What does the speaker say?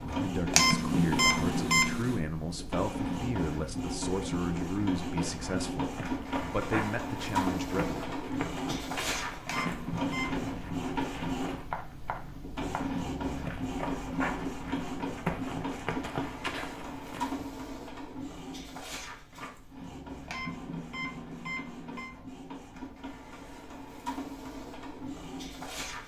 When darkness cleared, the hearts of the true animals fell for fear lest the sorcerer's ruse be successful, but they met the challenge readily.